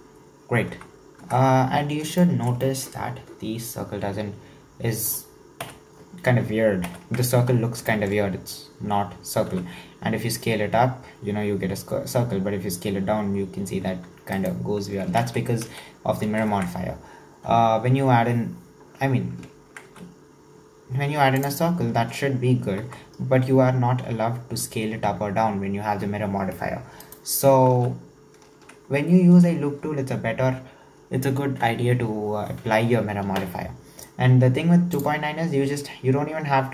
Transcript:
Great. And you should notice that the circle is kind of weird. The circle looks kind of weird. It's not circle. And if you scale it up, you get a circle. But if you scale it down, you can see that kind of goes weird. That's because of the mirror modifier. When you add in a circle, that should be good, but you are not allowed to scale it up or down when you have the mirror modifier. So when you use a loop tool, it's a good idea to apply your mirror modifier. And the thing with 2.9 is you don't even have to